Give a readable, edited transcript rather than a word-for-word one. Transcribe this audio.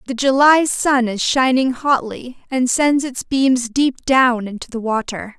The July sun is shining hotly and sends its beams deep down into the water.